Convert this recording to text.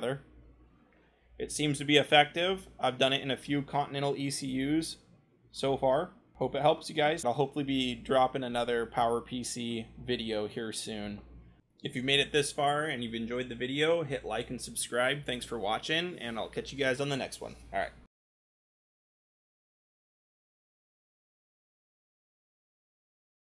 together. It seems to be effective. I've done it in a few Continental ECUs so far. Hope it helps you guys. I'll hopefully be dropping another PowerPC video here soon. If you've made it this far and you've enjoyed the video, hit like and subscribe. Thanks for watching, and I'll catch you guys on the next one. All right.